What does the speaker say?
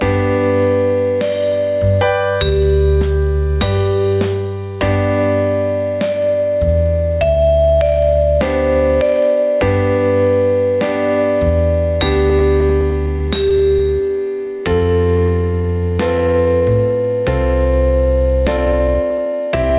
(no speech)